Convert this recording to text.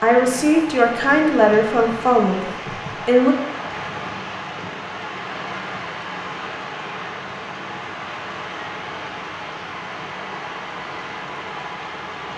I received your kind letter from Falmouth.